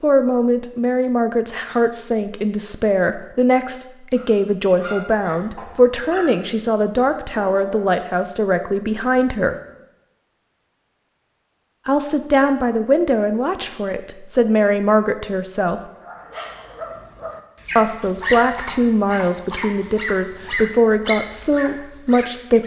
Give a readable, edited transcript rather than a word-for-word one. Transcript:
For a moment Mary Margaret's heart sank in despair. The next it gave a joyful bound, for turning she saw the dark tower of the lighthouse directly behind her. "I'll sit down by the window and watch for it," said Mary Margaret to herself. Across those black 2 miles between the Dippers before it got so much thicker